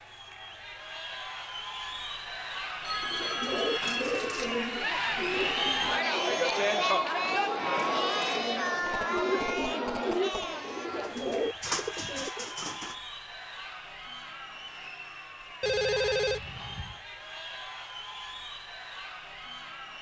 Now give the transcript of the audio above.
Medio centro.